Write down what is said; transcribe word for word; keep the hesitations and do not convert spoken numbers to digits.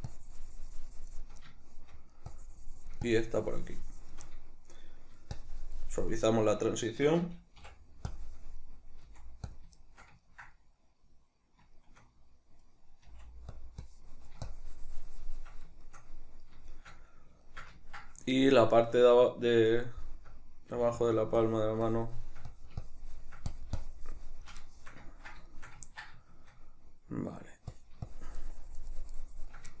Y esta por aquí. Suavizamos la transición. Y la parte de, de, de abajo de la palma de la mano vale.